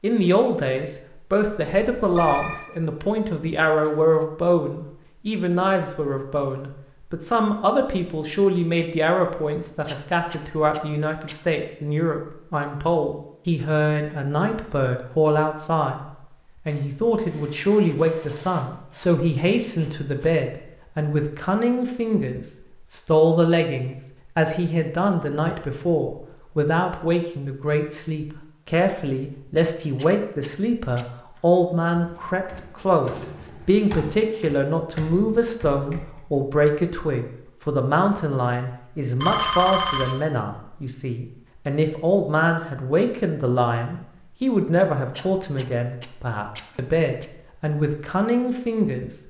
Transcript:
In the old days, both the head of the lance and the point of the arrow were of bone. Even knives were of bone. But some other people surely made the arrow points that are scattered throughout the United States and Europe, I'm told. He heard a night bird call outside, and he thought it would surely wake the sun. So he hastened to the bed, and with cunning fingers stole the leggings, as he had done the night before, without waking the great sleeper. Carefully, lest he wake the sleeper, Old Man crept close, being particular not to move a stone or break a twig, for the mountain lion is much faster than men are, you see. And if Old Man had wakened the lion, he would never have caught him again, perhaps. The bed, and with cunning fingers